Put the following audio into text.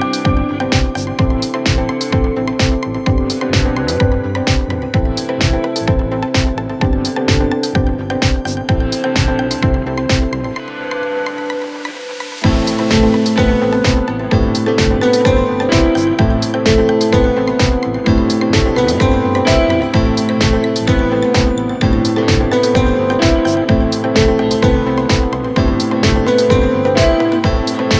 (no speech)